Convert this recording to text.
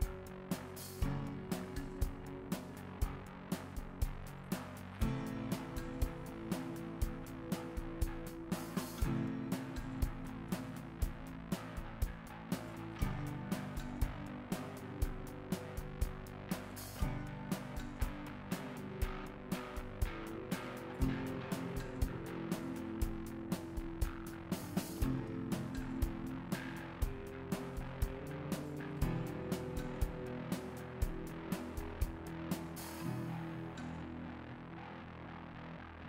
(no speech)